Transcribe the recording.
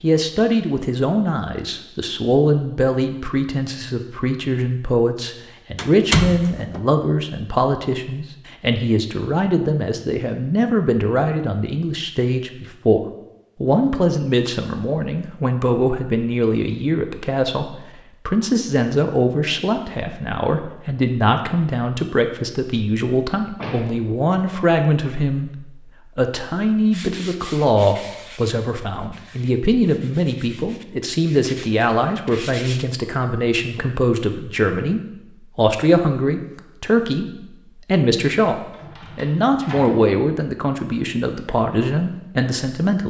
He has studied with his own eyes the swollen-bellied pretenses of preachers and poets, and rich men and lovers and politicians, and he has derided them as they have never been derided on the English stage before. One pleasant midsummer morning, when Bobo had been nearly a year at the castle, Princess Zenza overslept half an hour and did not come down to breakfast at the usual time. Only one fragment of him, a tiny bit of a claw, was ever found. In the opinion of many people, it seemed as if the Allies were fighting against a combination composed of Germany, Austria-Hungary, Turkey, and Mr. Shaw, and not more wayward than the contribution of the partisan and the sentimentalist.